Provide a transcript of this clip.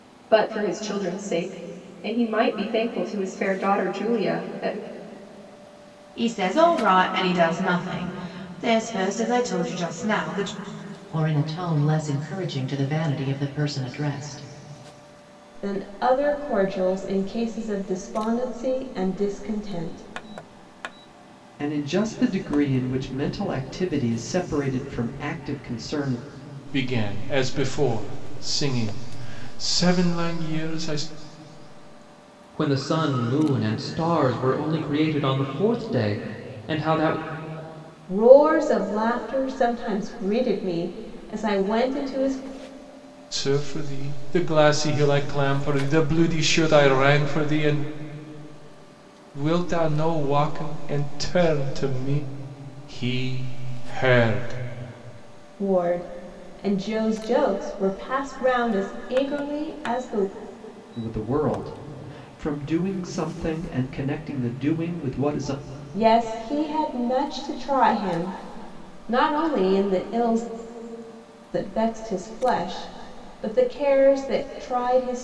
but for his children's sake, and he might be thankful to his fair daughter Julia. He says all right, and he does nothing. There's first, as I told you just now, that... Or in a tone less encouraging to the vanity of the person addressed. Than other cordials in cases of despondency and discontent. And in just the degree in which mental activity is separated from active concern, began, as before, singing, 7 long years I... When the sun, moon, and stars were only created on the 4th day, and how that... Roars of laughter sometimes greeted me as I went into his... Surf for thee, the glassy hill I climb for thee, the bloody shirt I rang for thee, and wilt thou no walk and turn to me? He heard. Ward, and Joe's jokes were passed round as eagerly as the... With the world, from doing something and connecting the doing with what is up. Yes, he had much to try him, not only in the ills that vexed his flesh, but the cares that tried his